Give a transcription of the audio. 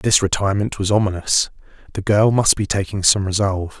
This retirement was ominous. The girl must be taking some resolve.